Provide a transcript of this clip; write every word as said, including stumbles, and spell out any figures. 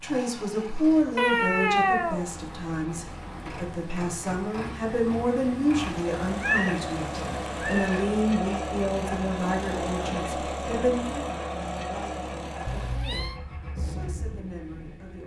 Trace was a poor little village at the best of times, but the past summer had been more than usually unkind to it, and the lean wheat fields and the vibrant orchards had been